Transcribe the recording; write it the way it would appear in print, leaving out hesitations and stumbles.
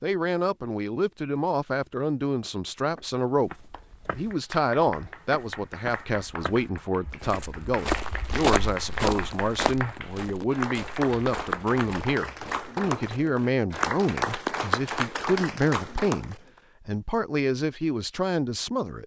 They ran up and we lifted him off after undoing some straps and a rope. He was tied on. That was what the half-caste was waiting for at the top of the gully. Yours, I suppose, Marston, or you wouldn't be fool enough to bring them here. Then you could hear a man groaning as if he couldn't bear the pain, and partly as if he was trying to smother it.